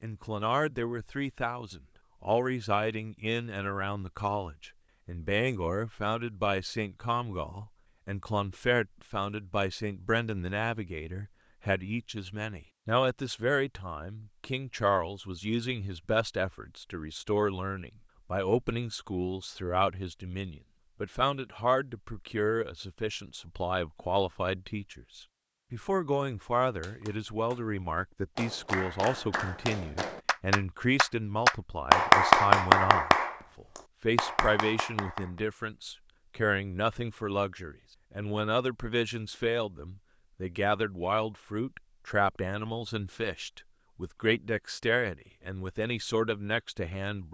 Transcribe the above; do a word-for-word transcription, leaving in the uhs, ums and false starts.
In Clonard there were three thousand, all residing in and around the college. In Bangor, founded by Saint Comgall, and Clonfert, founded by Saint Brendan the Navigator, had each as many. Now at this very time King Charles was using his best efforts to restore learning by opening schools throughout his dominion, but found it hard to procure a sufficient supply of qualified teachers. Before going farther, it is well to remark that these schools also continued and increased and multiplied as time went on, faced privation with indifference, caring nothing for luxuries, and when other provisions failed them, they gathered wild fruit, trapped animals, and fished, with great dexterity, and with any sort of next-to-hand